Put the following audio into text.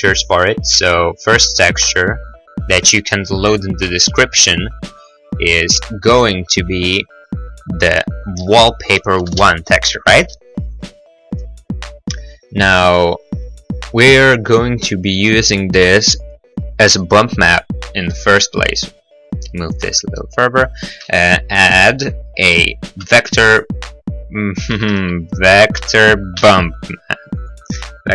textures for it. So first texture that you can load in the description is going to be the wallpaper 1 texture, right? Now we're going to be using this as a bump map in the first place. Move this a little further. Add a vector vector bump map.